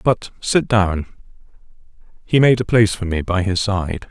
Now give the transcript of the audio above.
But sit down." He made a place for me by his side.